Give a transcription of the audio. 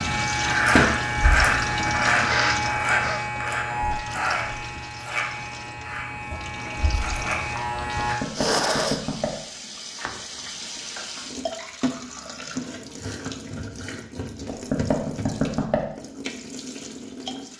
(no speech)